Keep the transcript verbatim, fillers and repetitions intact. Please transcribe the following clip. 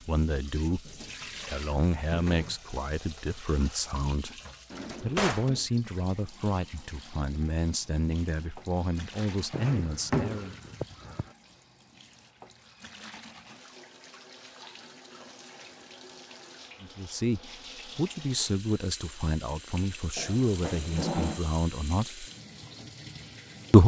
When they do, their long hair makes quite a different sound. The little boy seemed rather frightened to find a man standing there before him and all those animals staring. We'll see. Would you be so good as to find out for me for sure whether he has been drowned or not?